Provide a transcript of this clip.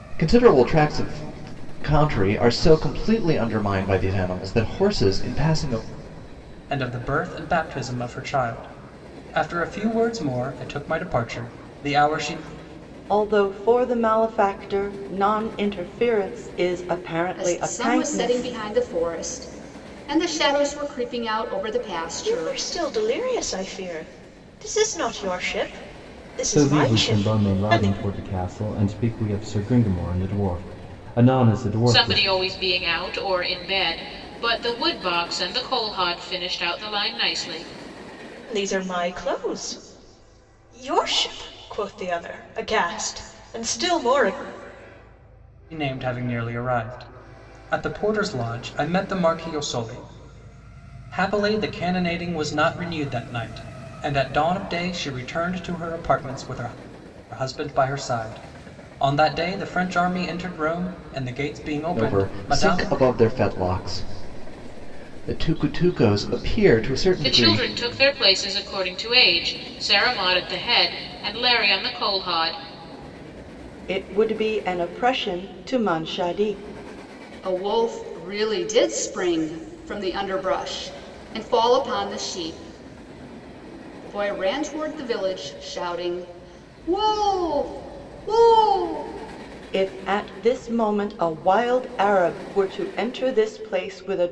Considerable tracts of country are so completely undermined by these animals that horses, in passing over... And of the birth and baptism of her child. After a few words more, I took my departure. The hour she... Although for the malefactor, non-interference is apparently a kindness. The sun was setting behind the forest, and the shadows were creeping out over the pasture. You are still delirious, I fear. This is not your ship. This is my ship. So these bowmen riding toward the castle, and speak we of Sir Gringamor and the dwarf. Anon as the dwarf... Somebody always being out or in bed, but the wood box and the coal hod finished out the line nicely. These are my clothes. Your ship, quoth the other, aghast, and still more named having nearly arrived. At the porter's lodge, I met the Marquis Osoli. Happily, the cannonading was not renewed that night, and at dawn of day she returned to her apartments with her husband by her side. On that day, the French army entered Rome, and the gates being opened, sink above their fetlocks. The tucutucos appear to a certain degree... The children took their places according to age, Sarah Maud at the head, and Larry on the coal hod. It would be an oppression to Manshadi. A wolf really did spring from the underbrush and fall upon the sheep. The boy ran toward the village, shouting, "Wolf! Wolf!" If at this moment a wild Arab were to enter this place with a